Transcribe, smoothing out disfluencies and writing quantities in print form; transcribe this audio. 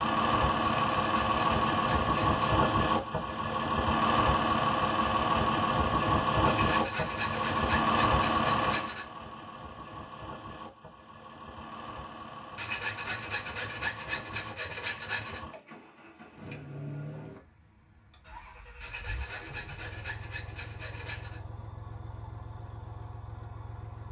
(no speech)